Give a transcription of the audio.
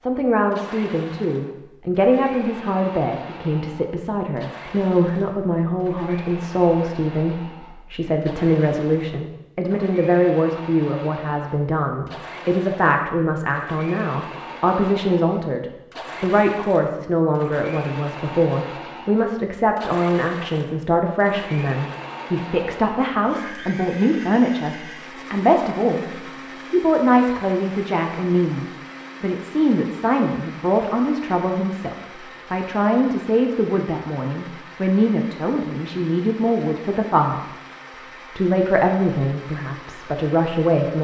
Something roused Stephen, too, and getting up from his hard bed, he came to sit beside her. "No, not with my whole heart and soul, Stephen," she said with timid resolution, admitting the very worst view of what has been done. "It is a fact we must act on now. Our position is altered. The right course is no longer what it was before. We must accept our own actions and start afresh from them." "He fixed up the house and bought new furniture, and best of all, he bought nice clothing for Jack and me. But it seemed that Simon had brought on his trouble himself by trying to save the wood that morning when Nina told him she needed more wood for the fire." Too late for everything, perhaps, but to rush away from